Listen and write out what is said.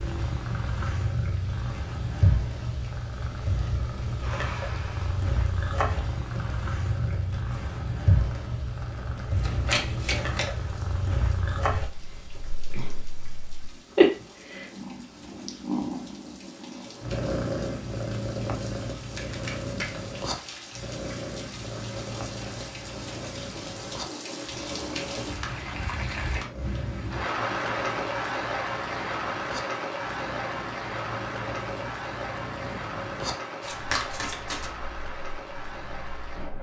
(no speech)